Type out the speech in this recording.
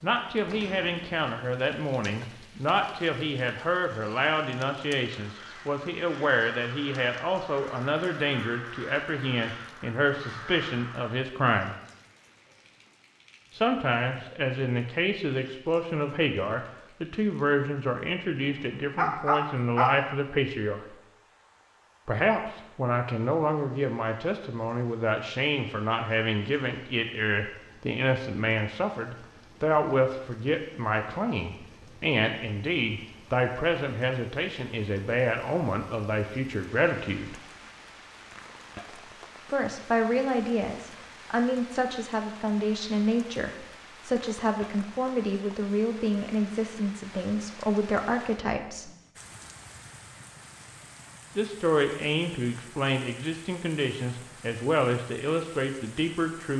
Not till he had encountered her that morning, not till he had heard her loud denunciations, was he aware that he had also another danger to apprehend in her suspicion of his crime. Sometimes, as in the case of the expulsion of Hagar, the two versions are introduced at different points in the life of the patriarch. Perhaps when I can no longer give my testimony without shame for not having given it ere the innocent man suffered, thou wilt forget my claim, and, indeed, thy present hesitation is a bad omen of thy future gratitude. First, by real ideas, I mean such as have a foundation in nature, such as have a conformity with the real being and existence of things, or with their archetypes. This story aimed to explain existing conditions as well as to illustrate the deeper truth